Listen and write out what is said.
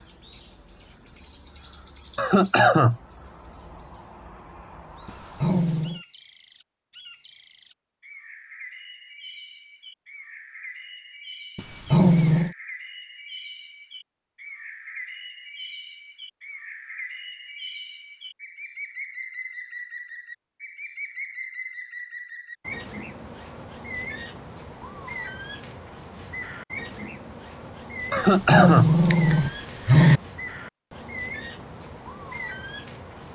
(no speech)